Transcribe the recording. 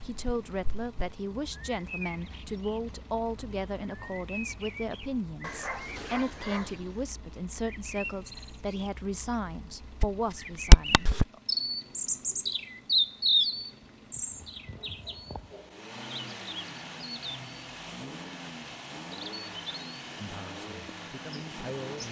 He told Rattler that he wished gentlemen to vote all together in accordance with their opinions, and it came to be whispered in certain circles that he had resigned, or was resigning. Embarrassing. Kita minum ayo.